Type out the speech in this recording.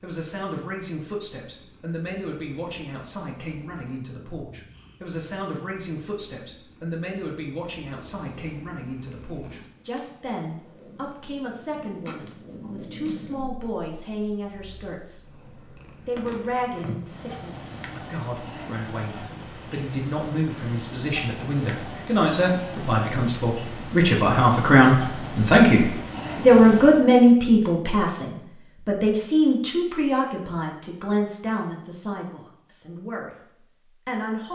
There was a sound of racing footsteps, and the men who had been watching outside came running into the porch. Just then, up came a second woman with 2 small boys hanging at her skirts. They were ragged and sickly. "God," groaned Weymouth, but he did not move from his position at the window. "Good night, sir," replied the constable. "Richer by ½ a crown, and thank you." There were a good many people passing, but they seemed too preoccupied to glance down at the sidewalks and worry. And on